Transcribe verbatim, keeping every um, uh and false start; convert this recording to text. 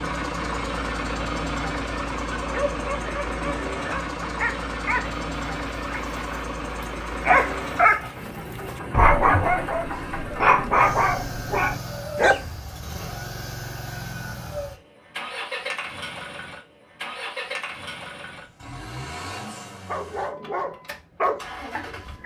Wow.